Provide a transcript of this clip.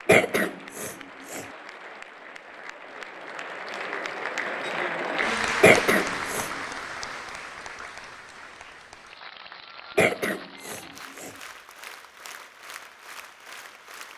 (no speech)